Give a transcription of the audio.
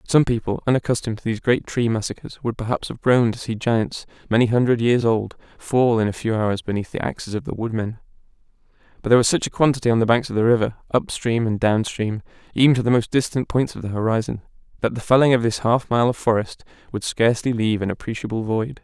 Some people, unaccustomed to these great tree massacres, would perhaps have groaned to see giants, many hundred years old, fall in a few hours beneath the axes of the woodmen. But there was such a quantity on the banks of the river, upstream and downstream, even to the most distant points of the horizon, that the felling of this half-mile of forest would scarcely leave an appreciable void.